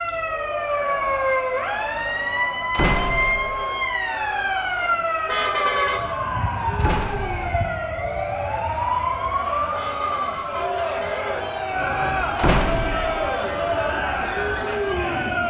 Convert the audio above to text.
(no speech)